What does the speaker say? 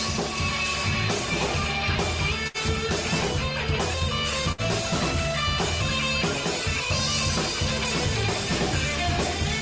(no speech)